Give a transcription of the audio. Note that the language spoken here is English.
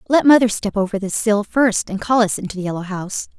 Let Mother step over the sill first and call us into the yellow house.